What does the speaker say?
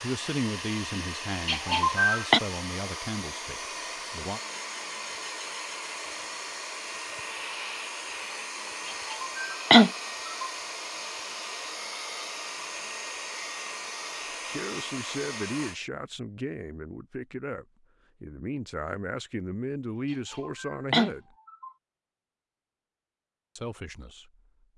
He was sitting with these in his hand when his eyes fell on the other candlestick, the one. Carelessly said that he had shot some game and would pick it up. In the meantime, asking the men to lead his horse on ahead. Selfishness.